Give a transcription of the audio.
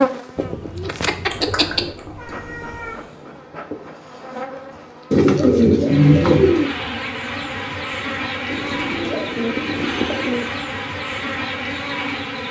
(no speech)